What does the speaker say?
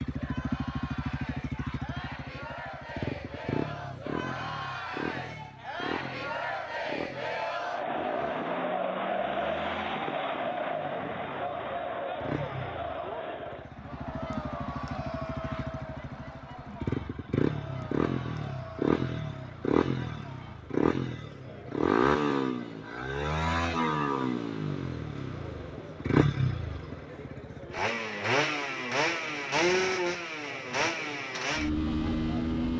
(no speech)